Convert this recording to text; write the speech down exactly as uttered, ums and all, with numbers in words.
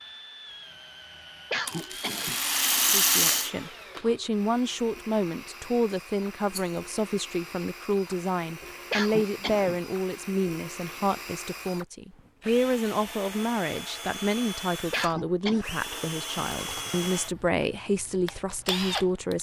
Action, which in one short moment tore the thin covering of sophistry from the cruel design and laid it bare in all its meanness and heartless deformity. Here is an offer of marriage that many entitled father would leap at for his child, and Mister Bray, hastily thrusting his daughter aside,